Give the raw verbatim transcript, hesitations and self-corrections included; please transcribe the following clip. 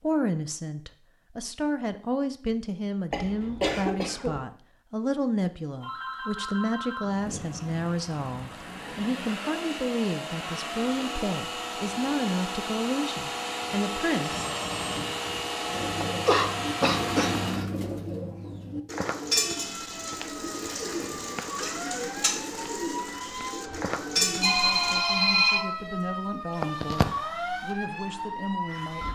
or innocent. A star had always been to him a dim, cloudy spot, a little nebula, which the magic glass has now resolved, and he can hardly believe that this brilliant point is not an optical illusion, and the prince... the benevolent Valancourt would have wished that Emily might